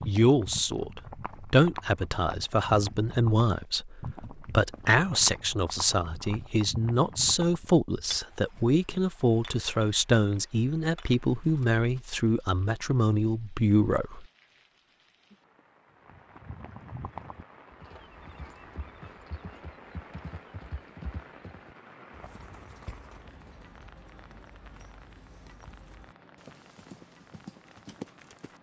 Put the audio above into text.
your sort don't advertise for husband and wives. But our section of society is not so faultless that we can afford to throw stones even at people who marry through a matrimonial bureau.